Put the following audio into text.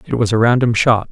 It was a random shot.